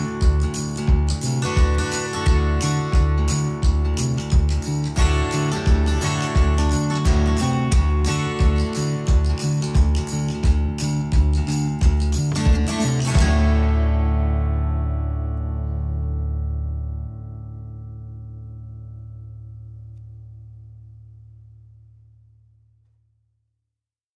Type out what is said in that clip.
(no speech)